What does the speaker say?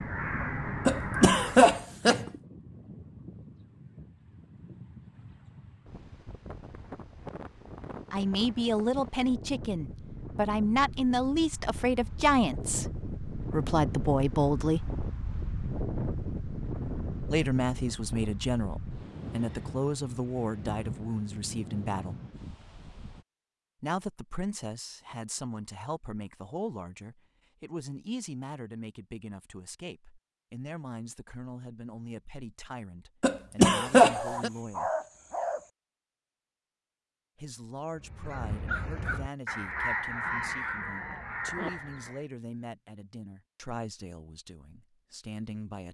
I may be a little penny chicken, but I'm not in the least afraid of giants, replied the boy boldly. Later, Matthews was made a general, and at the close of the war died of wounds received in battle. Now that the princess had someone to help her make the hole larger, it was an easy matter to make it big enough to escape. In their minds, the colonel had been only a petty tyrant, and not even wholly loyal. His large pride and hurt vanity kept him from seeking her. 2 evenings later, they met at a dinner Trysdale was doing, standing by a